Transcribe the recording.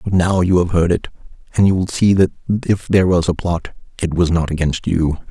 Now you have heard it, and you will see that if there was a plot, it was not against you.